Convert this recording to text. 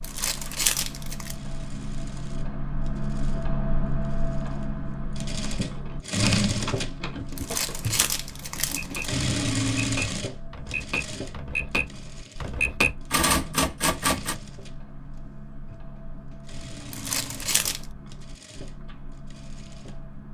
(no speech)